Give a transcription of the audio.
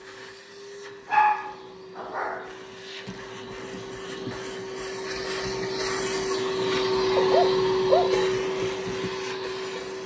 (no speech)